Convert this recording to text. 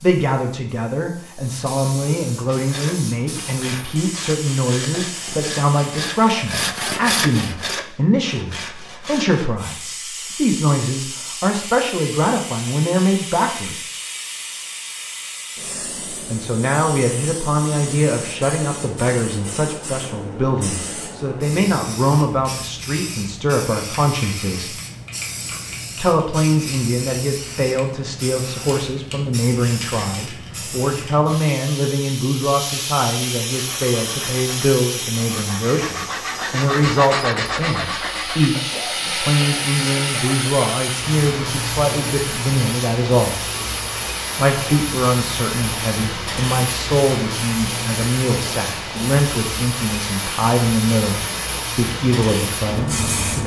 They gathered together and solemnly and gloatingly make and repeat certain noises that sound like discretion, acumen, initiative, enterprise. These noises are especially gratifying when they are made backwards. And so now we have hit upon the idea of shutting up the beggars in such special buildings so that they may not roam about the streets and stir up our consciences. Tell a Plains Indian that he has failed to steal horses from the neighboring tribe, or tell a man living in bourgeois society that he has failed to pay his bills at the neighboring grocery, and the results are the same. Each Plains Indian bourgeois is smeared with a slightly different veneer, that is all. My feet were uncertain and heavy, and my soul became as a meal sack, limp with emptiness and tied in the middle, the evil of the foe.